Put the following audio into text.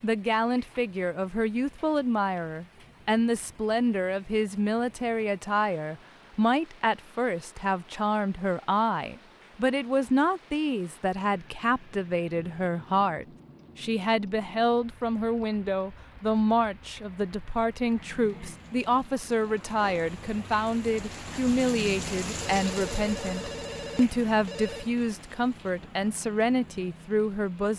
the gallant figure of her youthful admirer, and the splendor of his military attire might at first have charmed her eye, but it was not these that had captivated her heart. She had beheld from her window the march of the departing troops. The officer retired, confounded, humiliated, and repentant, to have diffused comfort and serenity through her bosom.